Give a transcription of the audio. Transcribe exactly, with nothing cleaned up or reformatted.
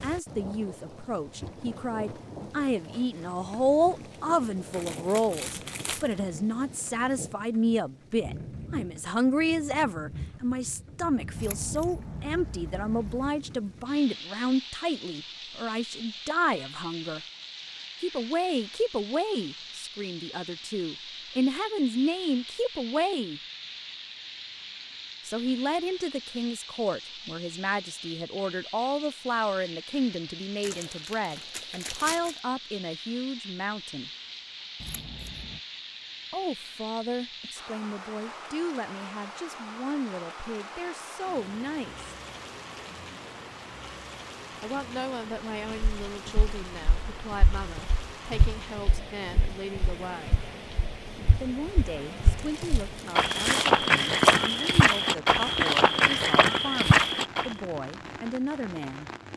As the youth approached, he cried, "I have eaten a whole oven full of rolls, but it has not satisfied me a bit. I'm as hungry as ever, and my stomach feels so empty that I'm obliged to bind it round tightly, or I should die of hunger." "Keep away, keep away," screamed the other two. "In heaven's name, keep away." So he led him to the king's court, where his majesty had ordered all the flour in the kingdom to be made into bread and piled up in a huge mountain. "Oh, father," exclaimed the boy, "do let me have just one little pig. They're so nice." "I want no one but my own little children now," replied Mother, taking Harold's hand and leading the way. Then one day, Squinty looked up out of the tree, and leaning over the top door, he saw a farmer, the boy, and another man.